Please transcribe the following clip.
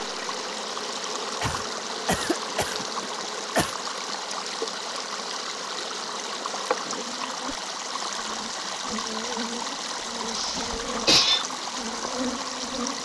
(no speech)